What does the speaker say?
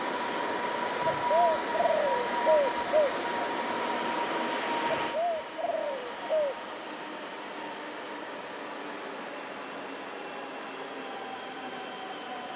(no speech)